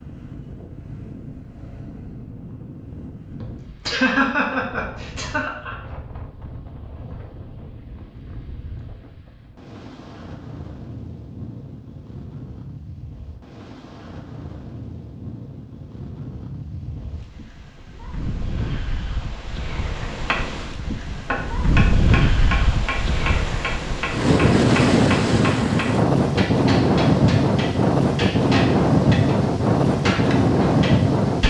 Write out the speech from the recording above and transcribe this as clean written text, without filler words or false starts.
(no speech)